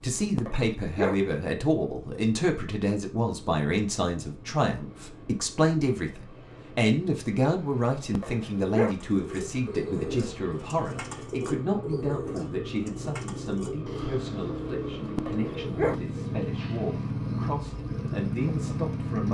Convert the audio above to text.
To see the paper, however, at all, interpreted as it was by her ensigns of triumph, explained everything. And if the guard were right in thinking the lady to have received it with a gesture of horror, it could not be doubtful that she had suffered some deep personal affliction in connection with this Spanish war, crossed and then stopped for a moment.